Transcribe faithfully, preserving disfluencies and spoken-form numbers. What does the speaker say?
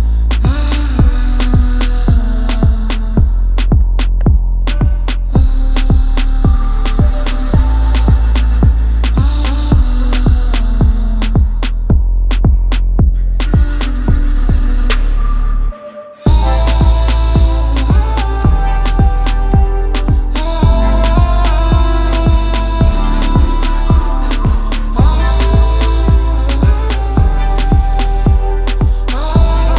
(no speech)